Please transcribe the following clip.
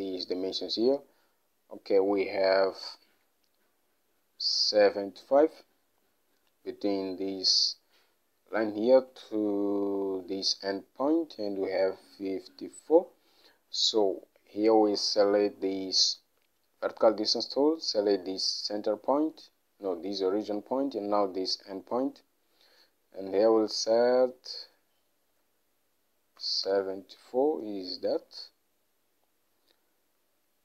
these dimensions here. Okay, we have 75 between this line here to this end point, and we have 54. So here we select this vertical distance tool, select this center point, no, this origin point, and now this end point, and here we'll set 74 is that.